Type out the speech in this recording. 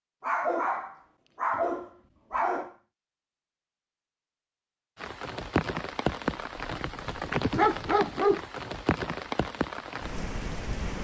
(no speech)